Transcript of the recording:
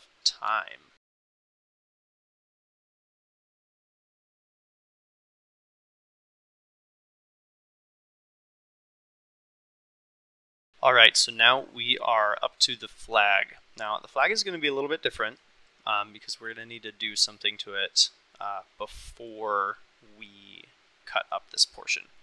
time. Alright, so now we are up to the flag. Now the flag is going to be a little bit different because we're going to need to do something to it before we cut up this portion.